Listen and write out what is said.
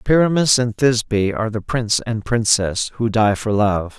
Pyramus and Thisbe are the prince and princess who die for love.